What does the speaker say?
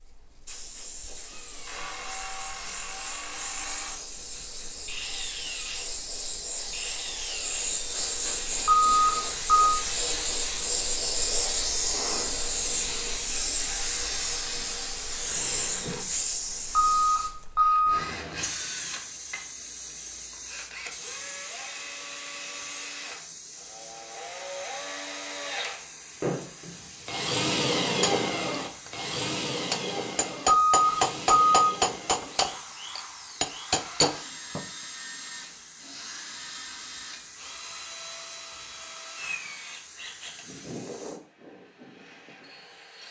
(no speech)